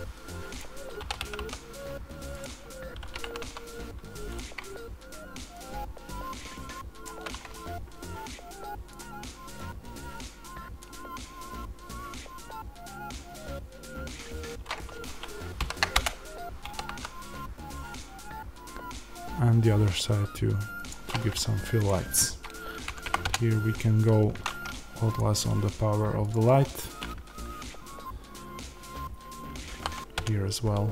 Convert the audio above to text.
And the other side too, to give some fill lights. Here we can go a lot less on the power of the light. Here as well.